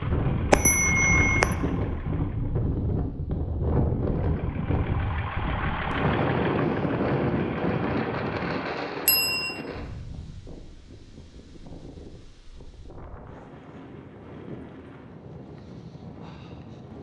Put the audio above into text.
(no speech)